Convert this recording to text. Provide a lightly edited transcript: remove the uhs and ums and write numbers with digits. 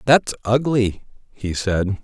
"That's ugly," he said.